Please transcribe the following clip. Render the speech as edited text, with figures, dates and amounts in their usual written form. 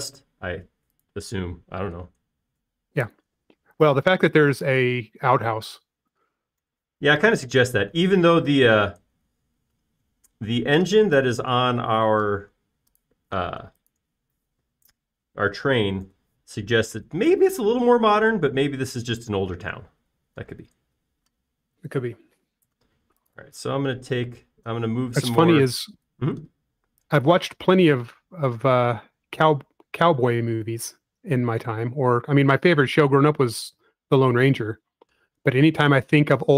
I assume. I don't know. Yeah. Well, the fact that there's a outhouse. Yeah, I kind of suggest that. Even though the engine that is on our train suggests that maybe it's a little more modern, but maybe this is just an older town. That could be. It could be. All right, so I'm going to move some more. What's funny is I've watched plenty of cowboy movies in my time. Or, I mean, my favorite show growing up was The Lone Ranger. But anytime I think of old